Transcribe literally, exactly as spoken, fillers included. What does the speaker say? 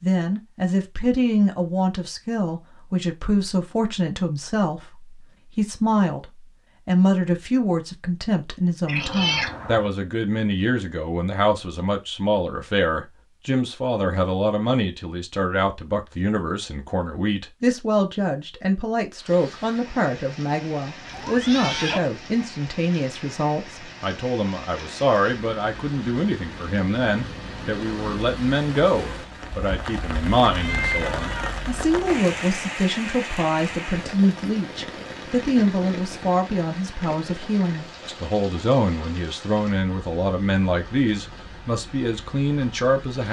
Then, as if pitying a want of skill which had proved so fortunate to himself, he smiled, and muttered a few words of contempt in his own tongue. That was a good many years ago, when the house was a much smaller affair. Jim's father had a lot of money till he started out to buck the universe and corner wheat. This well-judged and polite stroke on the part of Magua was not without instantaneous results. I told him I was sorry, but I couldn't do anything for him then, that we were letting men go, but I'd keep him in mind and so on. A single look was sufficient to apprise the pretended leech that the invalid was far beyond his powers of healing. To hold his own when he is thrown in with a lot of men like these must be as clean and sharp as a